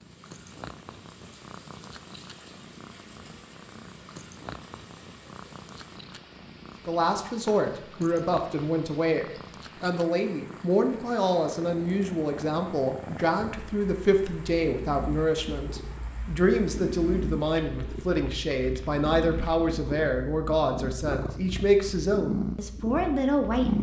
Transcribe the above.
The last resort grew abrupt and went away, and the lady, mourned by all as an unusual example, dragged through the 5th day without nourishment. Dreams that delude the mind with flitting shades, by neither powers of air nor gods are sent, each makes his own. This poor little white